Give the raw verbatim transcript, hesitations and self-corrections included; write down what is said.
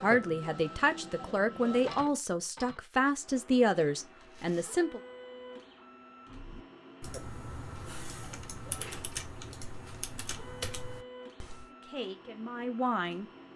Hardly had they touched the clerk when they also stuck fast as the others, and the simple... cake and my wine